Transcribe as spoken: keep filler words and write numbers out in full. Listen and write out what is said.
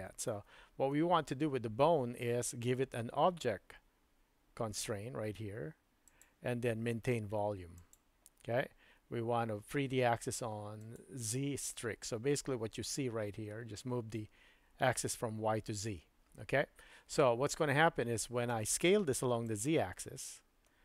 that. So what we want to do with the bone is give it an object constraint right here, and then maintain volume. Okay, we want to free the axis on Z strict. So basically what you see right here, just move the axis from Y to Z. Okay, so what's going to happen is when I scale this along the Z axis,